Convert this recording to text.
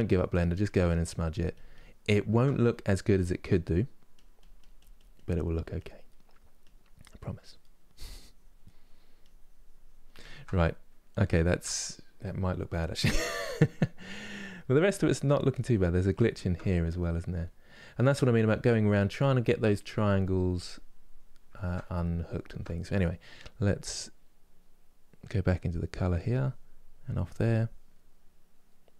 Don't give up Blender, just go in and smudge it. It won't look as good as it could do, but it will look okay. I promise. Right, okay, that might look bad actually. But the rest of it's not looking too bad. There's a glitch in here as well, isn't there? And that's what I mean about going around trying to get those triangles unhooked and things. So anyway, let's go back into the color here and off there.